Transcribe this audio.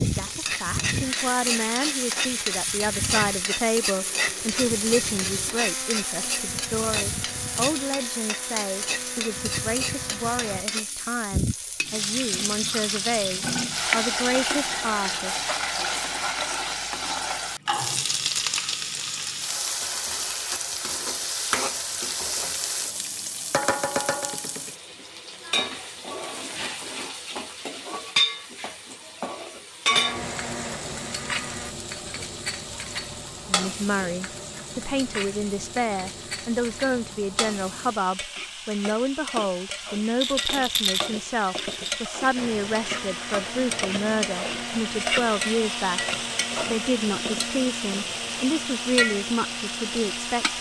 "Is that a fact?" inquired a man who was seated at the other side of the table, and who had listened with great interest to the story. "Old legends say he was the greatest warrior of his time, as you, Monsieur Gervais, are the greatest artist." Miss Murray. The painter was in despair, and there was going to be a general hubbub, when lo and behold, the noble personage himself was suddenly arrested for a brutal murder committed 12 years back. They did not displease him, and this was really as much as could be expected.